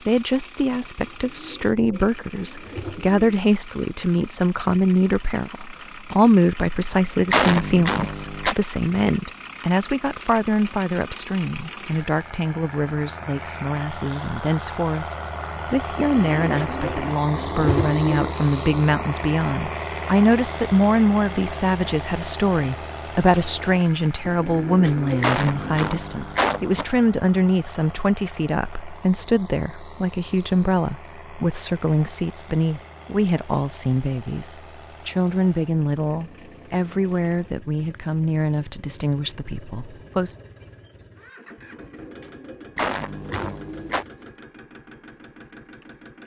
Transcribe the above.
They had just the aspect of sturdy burghers, gathered hastily to meet some common need or peril, all moved by precisely the same feelings, to the same end. And as we got farther and farther upstream, in a dark tangle of rivers, lakes, morasses, and dense forests, with here and there an unexpected long spur running out from the big mountains beyond, I noticed that more and more of these savages had a story about a strange and terrible woman land in the high distance. It was trimmed underneath some 20 feet up, and stood there like a huge umbrella, with circling seats beneath. We had all seen babies, children big and little, everywhere that we had come near enough to distinguish the people. Close.